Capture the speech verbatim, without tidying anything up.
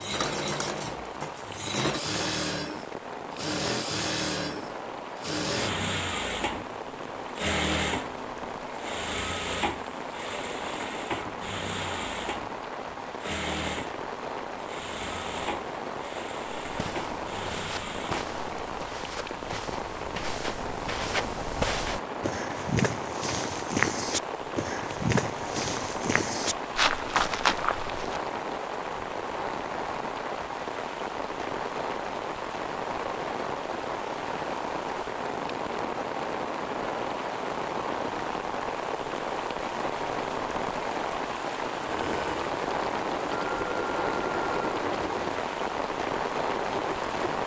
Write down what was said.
(no speech)